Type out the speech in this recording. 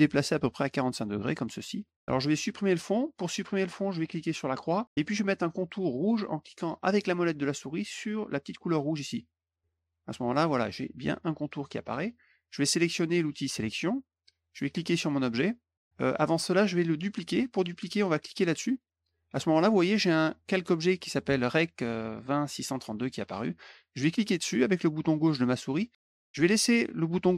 déplacer à peu près à 45 degrés, comme ceci. Alors je vais supprimer le fond. Pour supprimer le fond, je vais cliquer sur la croix, et puis je vais mettre un contour rouge en cliquant avec la molette de la souris sur la petite couleur rouge ici. À ce moment-là, voilà, j'ai bien un contour qui apparaît. Je vais sélectionner l'outil sélection, je vais cliquer sur mon objet. Avant cela, je vais le dupliquer. Pour dupliquer, on va cliquer là-dessus. À ce moment-là, vous voyez, j'ai un calque objet qui s'appelle Rec 20632 qui est apparu. Je vais cliquer dessus avec le bouton gauche de ma souris. Je vais laisser le bouton